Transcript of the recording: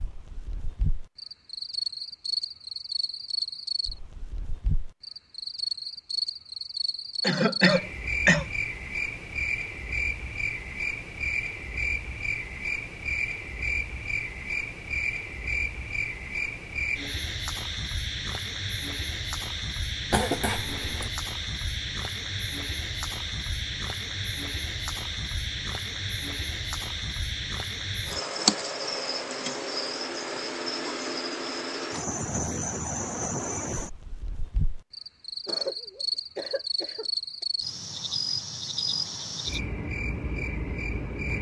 (no speech)